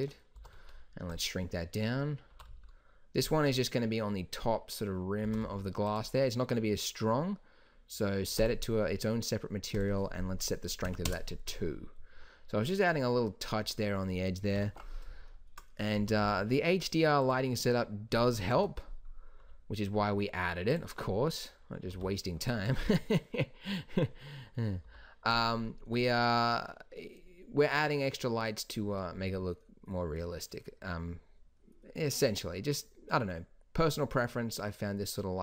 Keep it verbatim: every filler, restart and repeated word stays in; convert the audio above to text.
And let's shrink that down. This one is just going to be on the top sort of rim of the glass there. It's not going to be as strong. So set it to a, its own separate material, and let's set the strength of that to two. So I was just adding a little touch there on the edge there. And uh, the H D R lighting setup does help, which is why we added it, of course. Not just wasting time. um, we are we're adding extra lights to uh, make it look more realistic. Um, essentially, just I don't know, personal preference. I found this sort of light